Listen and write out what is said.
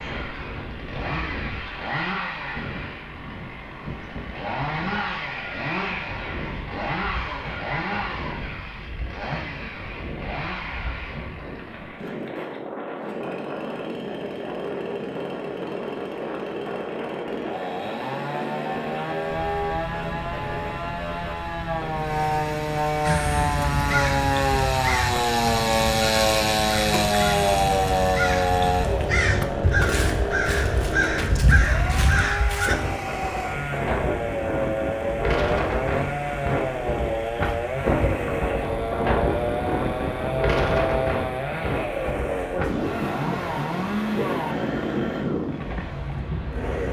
(no speech)